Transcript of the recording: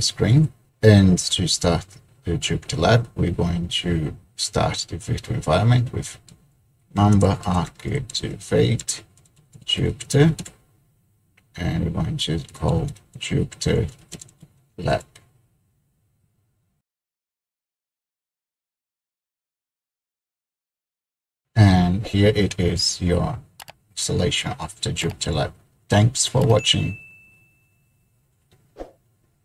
screen. And to start the JupyterLab, we're going to start the virtual environment with Mamba Activate Jupyter, and we're going to call JupyterLab. And here it is, your installation of the JupyterLab. Thanks for watching.